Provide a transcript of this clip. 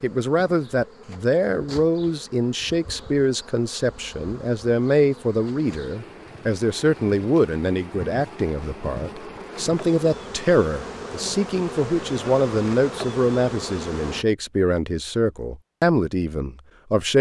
It was rather that there rose in Shakespeare's conception, as there may for the reader, as there certainly would in any good acting of the part, something of that terror, the seeking for which is one of the notes of romanticism in Shakespeare and his circle, Hamlet even, of Shakespeare.